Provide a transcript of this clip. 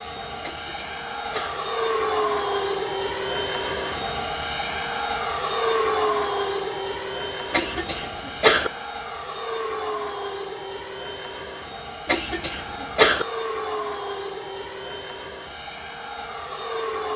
(no speech)